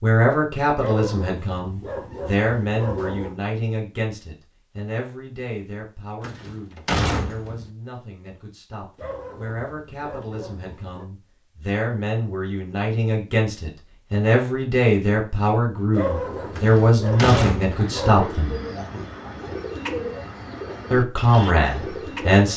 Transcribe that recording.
Wherever capitalism had come, there men were uniting against it, and every day their power grew. There was nothing that could stop them. Wherever capitalism had come, there men were uniting against it, and every day their power grew. There was nothing that could stop them. Their comrade, and